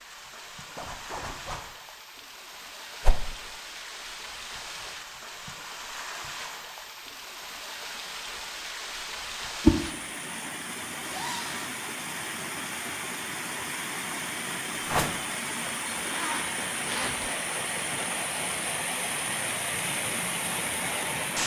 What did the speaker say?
(no speech)